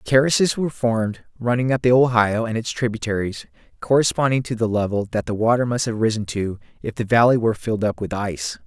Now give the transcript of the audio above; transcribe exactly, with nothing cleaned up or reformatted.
Terraces were formed running up the Ohio and its tributaries, corresponding to the level that the water must have risen to if the valley were filled up with ice.